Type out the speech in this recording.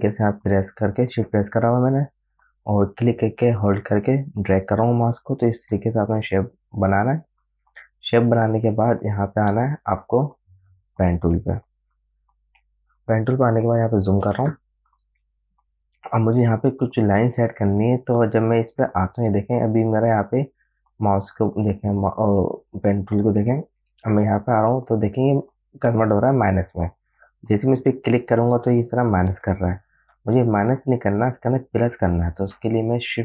के साथ प्रेस करके शिफ्ट प्रेस करा हुआ मैंने और क्लिक करके होल्ड करके ड्रैग कर रहा हूँ माउस को। तो इस तरीके से आपने शेप बनाना है। शेप बनाने के बाद यहाँ पे आना है आपको पेन टूल पे। पेन टूल पे आने के बाद यहाँ पे जूम कर रहा हूँ। अब मुझे यहाँ पे कुछ लाइन सेट करनी है। तो जब मैं इस पे आता हूँ, ये देखें अभी मेरा यहाँ पे माउस को देखें, पेन टूल को देखें, अब मैं यहाँ पे आ रहा हूँ तो देखेंगे कन्वर्ट हो रहा है माइनस में। जैसे मैं इस पर क्लिक करूँगा तो इस तरह माइनस कर रहा है। मुझे माइनस नहीं करना, इसके अंदर प्लस करना है। तो उसके लिए मैं शिफ्ट